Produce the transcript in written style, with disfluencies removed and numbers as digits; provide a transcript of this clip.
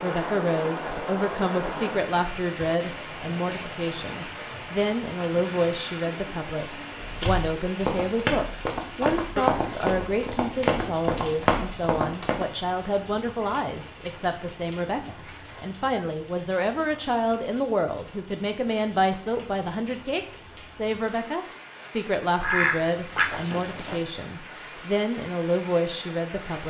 Rebecca rose, overcome with secret laughter, dread, and mortification. Then, in a low voice, she read the couplet. One opens a favorite book. One's thoughts are a great comfort in solitude, and so on. What child had wonderful eyes, except the same Rebecca? And finally, was there ever a child in the world who could make a man buy soap by the 100 cakes, save Rebecca? Secret laughter, dread, and mortification. Then, in a low voice, she read the couplet.